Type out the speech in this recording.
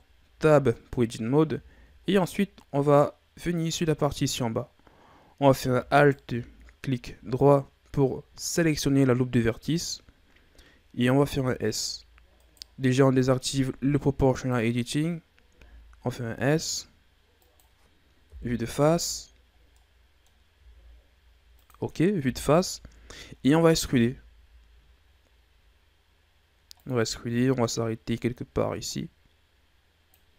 Tab pour Edit Mode, et ensuite on va venir sur la partie ici en bas. On va faire un Alt, clic droit pour sélectionner la loupe de vertice, et on va faire un S. Déjà on désactive le Proportional Editing, on fait un S, vue de face, ok, vue de face, et on va extruder. On va extruder, on va s'arrêter quelque part ici.